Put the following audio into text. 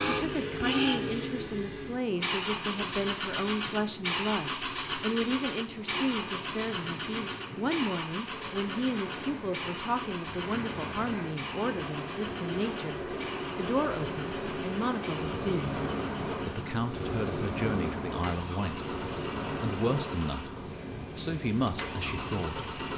She took as kindly an interest in the slaves as if they had been of her own flesh and blood, and would even intercede to spare them a beating. One morning, when he and his pupils were talking of the wonderful harmony and order that exist in nature, the door opened, and Monica looked in. But the Count had heard of her journey to the Isle of Wight, and worse than that, Sophie must, as she thought,